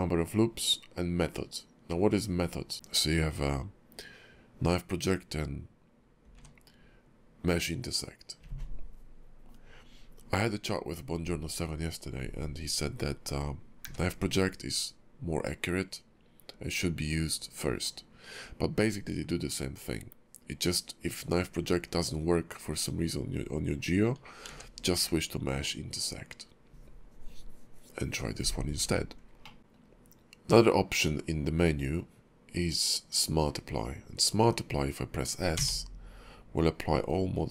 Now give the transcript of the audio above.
number of loops, and methods. Now what is methods? So you have a knife project and mesh intersect. I had a chat with Buongiorno7 yesterday, and he said that knife project is more accurate and should be used first. But basically they do the same thing. It just, if knife project doesn't work for some reason on your geo, just switch to mesh intersect and try this one instead. Another option in the menu is Smart Apply. And Smart Apply, if I press S, will apply all